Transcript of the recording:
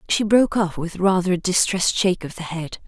She broke off with rather a distressed shake of the head.